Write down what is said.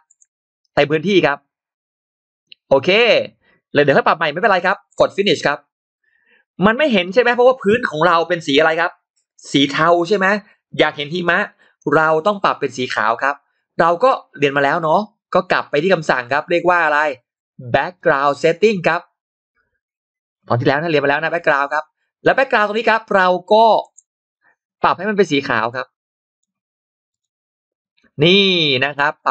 เต็มพื้นที่ครับโอเคเลยเดี๋ยวให้ปรับใหม่ไม่เป็นไรครับกด finish ครับมันไม่เห็นใช่ไหมเพราะว่าพื้นของเราเป็นสีอะไรครับสีเทาใช่ไหมอยากเห็นหิมะเราต้องปรับเป็นสีขาวครับเราก็เรียนมาแล้วเนาะก็กลับไปที่คำสั่งครับเรียกว่าอะไร background setting ครับตอนที่แล้วนะเรียนมาแล้วนะ background ครับแล้ว background ตรงนี้ครับเราก็ปรับให้มันเป็นสีขาวครับนี่นะครับ